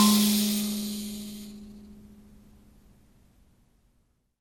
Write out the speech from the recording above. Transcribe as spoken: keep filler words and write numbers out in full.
(no speech)